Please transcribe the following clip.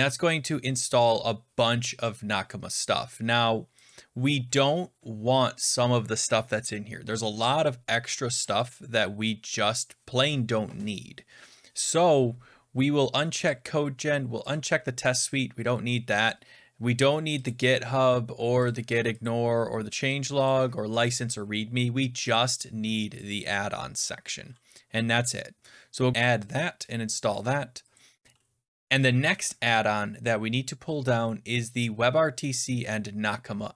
That's going to install a bunch of Nakama stuff. Now, we don't want some of the stuff that's in here. There's a lot of extra stuff that we just plain don't need. So we will uncheck code gen. We'll uncheck the test suite. We don't need that. We don't need the GitHub or the git ignore or the changelog or license or readme. We just need the add-on section, and that's it. So we'll add that and install that. And the next add-on that we need to pull down is the WebRTC and Nakama